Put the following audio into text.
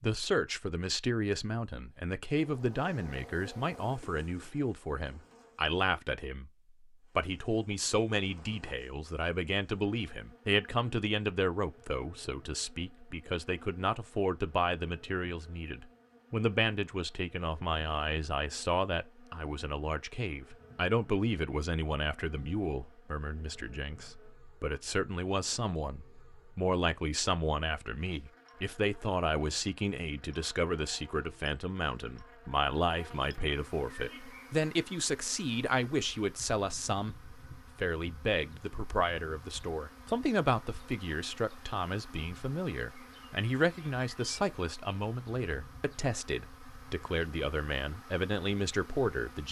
The search for the mysterious mountain and the cave of the diamond makers might offer a new field for him. I laughed at him, but he told me so many details that I began to believe him. They had come to the end of their rope, though, so to speak, because they could not afford to buy the materials needed. When the bandage was taken off my eyes, I saw that I was in a large cave. "I don't believe it was anyone after the mule," murmured Mr. Jenks. "But it certainly was someone. More likely someone after me. If they thought I was seeking aid to discover the secret of Phantom Mountain, my life might pay the forfeit." "Then if you succeed, I wish you would sell us some," fairly begged the proprietor of the store. Something about the figure struck Tom as being familiar, and he recognized the cyclist a moment later. "Attested," declared the other man, evidently Mr. Porter, the